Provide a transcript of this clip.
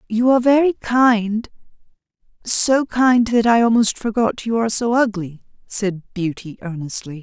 You are very kind. So kind that I almost forgot you are so ugly, said Beauty earnestly.